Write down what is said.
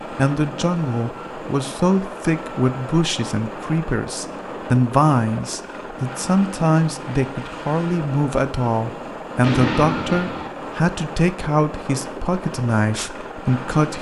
and the jungle was so thick with bushes and creepers and vines that sometimes they could hardly move at all, and the doctor had to take out his pocket knife and cut